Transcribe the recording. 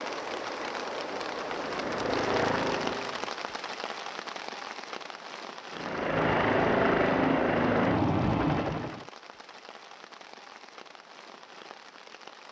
(no speech)